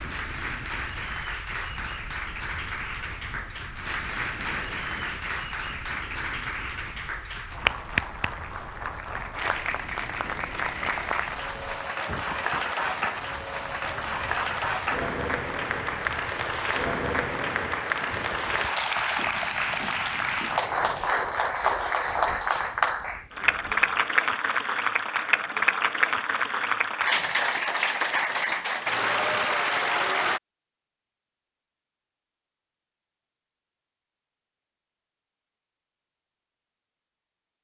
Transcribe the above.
(no speech)